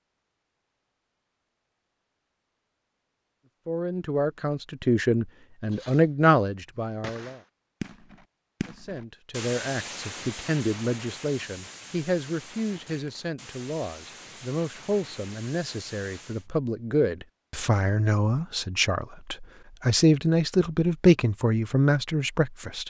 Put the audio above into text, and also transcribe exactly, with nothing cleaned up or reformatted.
foreign to our Constitution and unacknowledged by our law. Assent to their acts of pretended legislation. He has refused his assent to laws, the most wholesome and necessary for the public good. "Fire, Noah," said Charlotte. "I saved a nice little bit of bacon for you from Master's breakfast.